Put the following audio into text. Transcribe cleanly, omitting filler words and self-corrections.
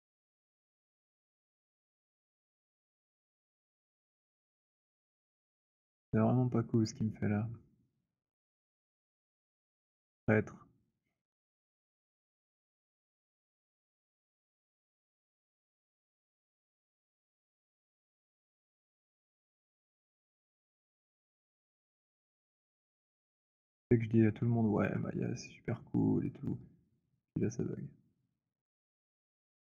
C'est vraiment pas cool ce qu'il me fait là. Traître. C'est que je dis à tout le monde ouais Maya c'est super cool et tout. Et là ça bug.